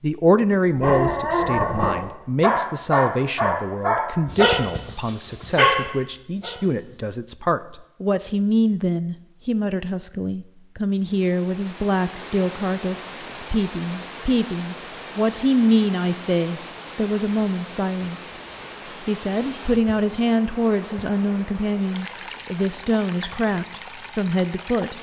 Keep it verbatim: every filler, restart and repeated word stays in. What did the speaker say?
The ordinary moralistic state of mind makes the salvation of the world conditional upon the success with which each unit does its part. "What's he mean, then?" he muttered huskily, "coming here with his black steel carcass, peeping, peeping. What's he mean, I say?" There was a moment's silence. He said, putting out his hand towards his unknown companion, "This stone is cracked from head to foot.